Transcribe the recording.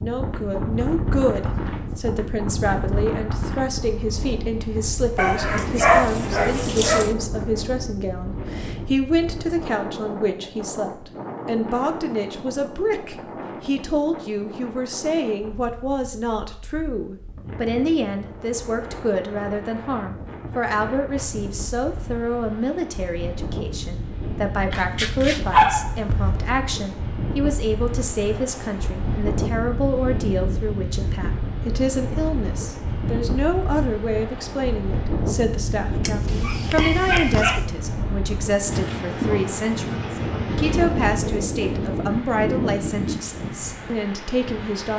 "No good, no good!" said the prince rapidly, and thrusting his feet into his slippers and his arms into the sleeves of his dressing gown, he went to the couch on which he slept. And Bogdánich was a brick! He told you were saying what was not true. But in the end this worked good rather than harm, for Albert received so thorough a military education that by practical advice and prompt action he was able to save his country in the terrible ordeal through which it passed. "It is an illness. There's no other way of explaining it," said the staff captain. From an iron despotism, which existed for 3 centuries, Quito passed to a state of unbridled licentiousness, and taking his daughter